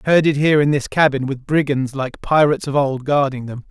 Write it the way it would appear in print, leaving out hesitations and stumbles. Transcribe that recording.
herded here in this cabin with brigands like pirates of old guarding them.